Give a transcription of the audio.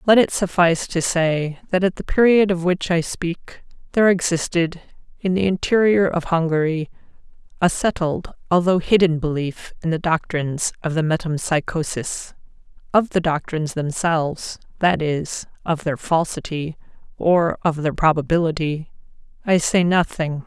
Let it suffice to say that at the period of which I speak, there existed, in the interior of Hungary, a settled, although hidden belief in the doctrines of the metempsychosis. Of the doctrines themselves, that is, of their falsity, or of their probability, I say nothing,